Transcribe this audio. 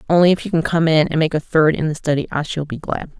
Only if you can come in and make a third in the study, I shall be glad.